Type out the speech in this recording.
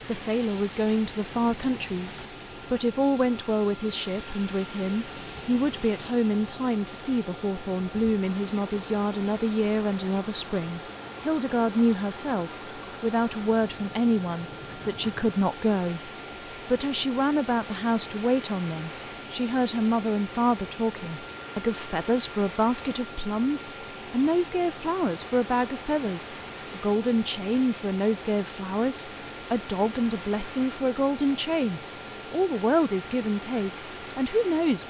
The sailor was going to the far countries, but if all went well with his ship and with him, he would be at home in time to see the hawthorn bloom in his mother's yard another year and another spring. Hildegard knew herself, without a word from anyone, that she could not go. But as she ran about the house to wait on them, she heard her mother and father talking. A bag of feathers for a basket of plums, a nosegay of flowers for a bag of feathers, a golden chain for a nosegay of flowers, a dog and a blessing for a golden chain. All the world is give and take, and who knows